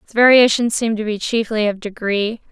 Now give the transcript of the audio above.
Its variations seem to be chiefly of degree,